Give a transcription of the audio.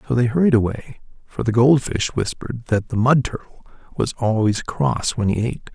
So they hurried away, for the goldfish whispered that the mud turtle was always cross when he ate.